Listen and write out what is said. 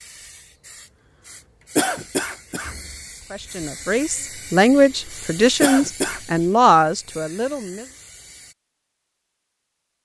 Question of race, language, traditions, and laws to a little